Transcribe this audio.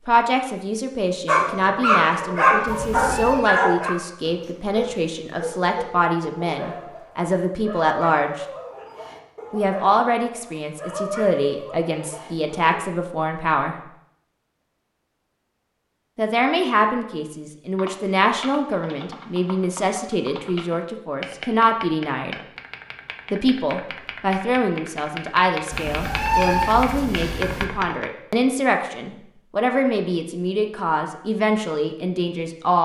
Projects of usurpation cannot be masked in acquaintances so likely to escape the penetration of select bodies of men, as of the people at large. We have already experienced its utility against the attacks of a foreign power. That there may happen cases in which the national government may be necessitated to resort to force cannot be denied. The people, by throwing themselves into either scale, will infallibly make it preponderate. An insurrection, whatever may be its immediate cause, eventually endangers all